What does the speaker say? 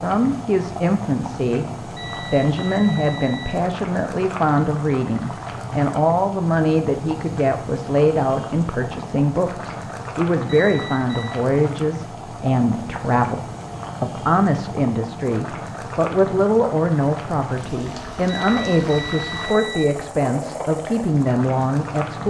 From his infancy, Benjamin had been passionately fond of reading, and all the money that he could get was laid out in purchasing books. He was very fond of voyages and travel, of honest industry, but with little or no property, and unable to support the expense of keeping them long at school.